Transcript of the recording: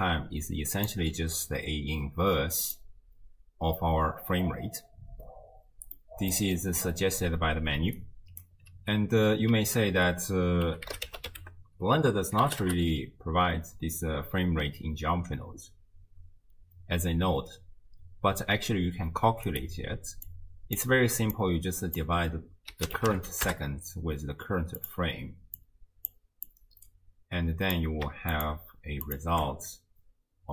time is essentially just the inverse of our frame rate. This is suggested by the menu. And you may say that Blender does not really provide this frame rate in geometry nodes as a node, but actually you can calculate it. It's very simple. You just divide the current second with the current frame, and then you will have a result